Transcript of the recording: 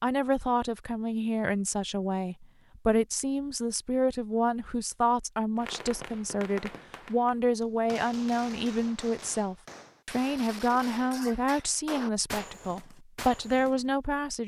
I never thought of coming here in such a way, but it seems the spirit of one whose thoughts are much disconcerted wanders away unknown even to itself. Train have gone home without seeing the spectacle, but there was no passage